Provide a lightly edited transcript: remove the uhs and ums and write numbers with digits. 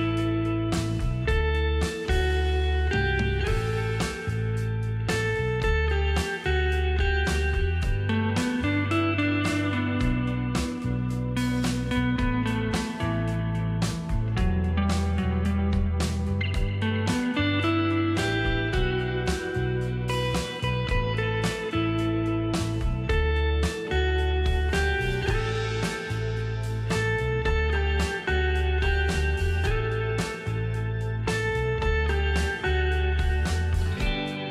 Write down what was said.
(no speech)